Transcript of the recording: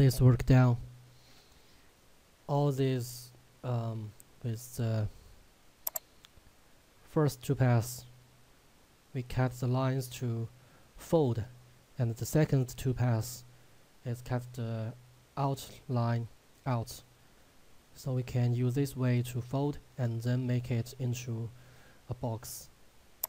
this worked out. All these with the first two paths, we kept the lines to fold, and the second two paths is kept the outline out. So we can use this way to fold and then make it into a box.